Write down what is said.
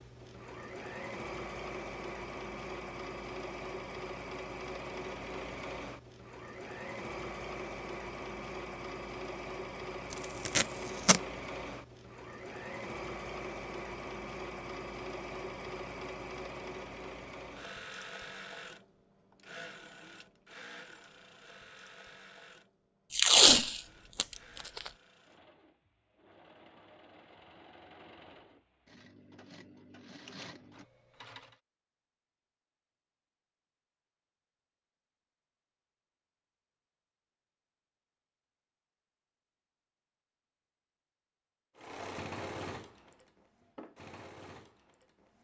(no speech)